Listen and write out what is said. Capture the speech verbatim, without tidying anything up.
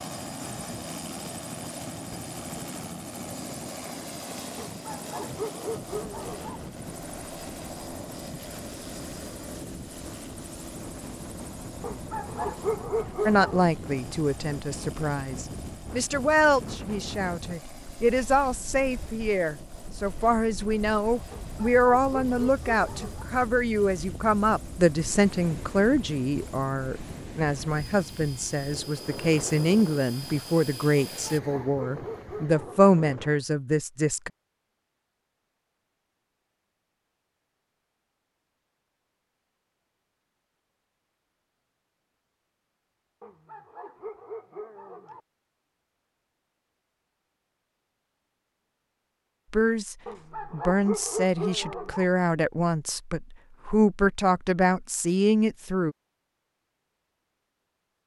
We're not likely to attempt a surprise. Mister Welch, he shouted, it is all safe here. So far as we know, we are all on the lookout to cover you as you come up. The dissenting clergy are, as my husband says was the case in England before the Great Civil War, the fomenters of this disc. Burns said he should clear out at once, but Hooper talked about seeing it through.